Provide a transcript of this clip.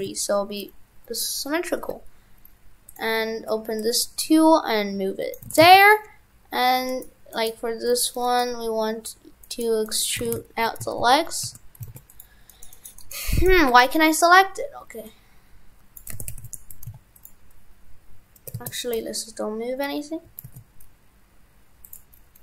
so it'll be symmetrical. And open this tool and move it there. And like for this one, we want to extrude out the legs. Why can I select it? Okay. Actually, let's just don't move anything.